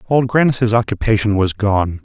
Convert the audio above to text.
Old Grannis's occupation was gone.